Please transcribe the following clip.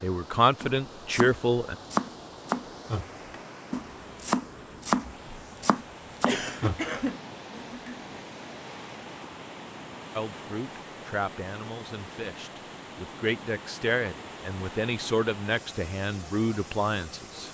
They were confident, cheerful, and wild fruit, trapped animals, and fished with great dexterity and with any sort of next-to-hand brewed appliances.